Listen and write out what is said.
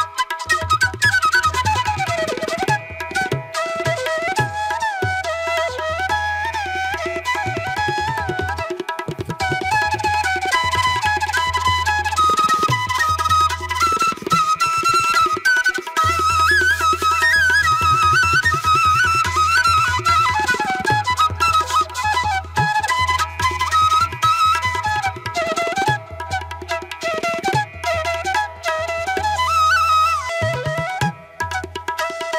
(no speech)